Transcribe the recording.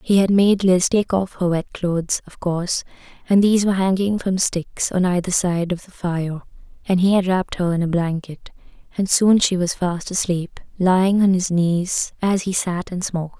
He had made Liz take off her wet clothes, of course, and these were hanging from sticks on either side of the fire, and he had wrapped her in a blanket, and soon she was fast asleep, lying on his knees as he sat and smoked.